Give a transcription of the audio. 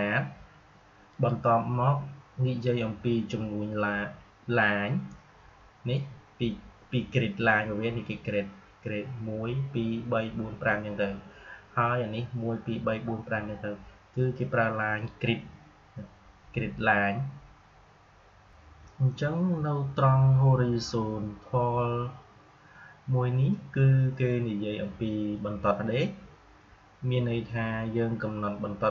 บนตอมมอกนิยมปีจงงูลายนี่ปีกริดลายเว้นนี่เกรดมวยปีใบบุญปรานอย่างเดิมหอยอันนี้มวยปีใบบุญปรานอย่างเดิมคือที่ปลาลายกริดลายจังเราตรองโฮริซอนทอลมวยนี้คือเกนิยมปีบนตอดเด็กมีในทายังกำหนดบนตอ